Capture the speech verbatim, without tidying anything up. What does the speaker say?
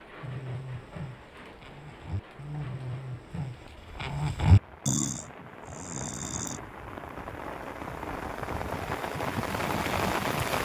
(no speech)